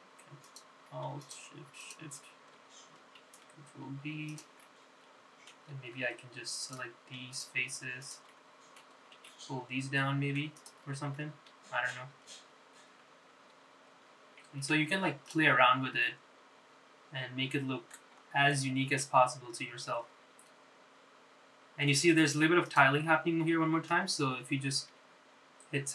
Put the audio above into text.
Alt, Shift, Control B, and maybe I can just select these faces, pull these down maybe, or something, I don't know. And so you can like play around with it and make it look as unique as possible to yourself. And you see there's a little bit of tiling happening here one more time, so if you just hit